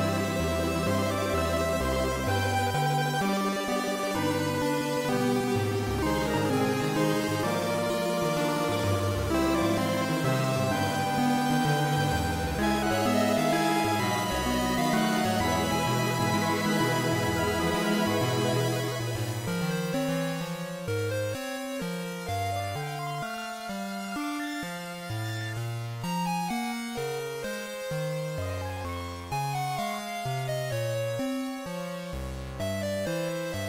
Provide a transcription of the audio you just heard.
(no speech)